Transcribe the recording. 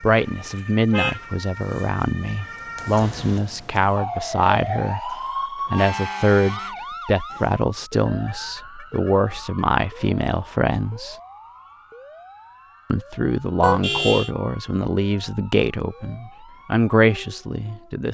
Brightness of midnight was ever around me. Lonesomeness cowered beside her, and as a third death-rattled stillness, the worst of my female friends. And through the long corridors when the leaves of the gate opened, ungraciously did this